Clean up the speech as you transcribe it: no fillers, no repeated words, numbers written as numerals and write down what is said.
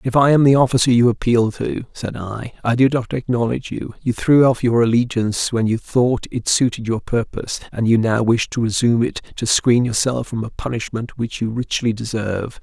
"If I am the officer you appeal to," said I do not acknowledge you. You threw off your allegiance when you thought it suited your purpose, and you now wish to resume it to screen yourself from a punishment which you richly deserve.